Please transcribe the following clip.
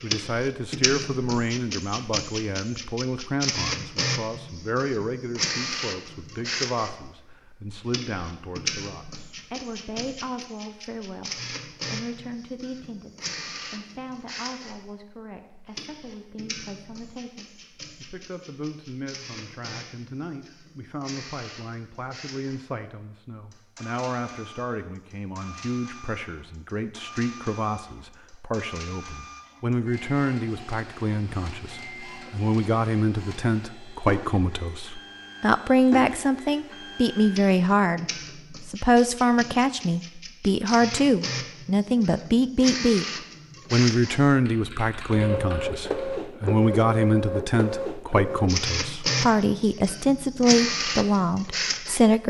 We decided to steer for the moraine under Mount Buckley and, pulling with crampons, we crossed some very irregular steep slopes with big crevasses and slid down towards the rocks. Edward bade Oswald farewell and returned to the attendants and found that Oswald was correct as supper was being placed on the table. We picked up the boots and mitts on the track, and tonight we found the pipe lying placidly in sight on the snow. An hour after starting, we came on huge pressures and great street crevasses, partially open. When we returned, he was practically unconscious, and when we got him into the tent, quite comatose. Not bring back something? Beat me very hard. Suppose farmer catch me. Beat hard too. Nothing but beat, beat, beat. When we returned, he was practically unconscious, and when we got him into the tent, quite comatose. Party he ostensibly belonged, Senator